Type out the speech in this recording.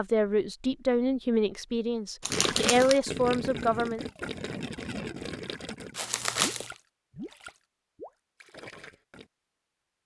have their roots deep down in human experience, the earliest forms of government.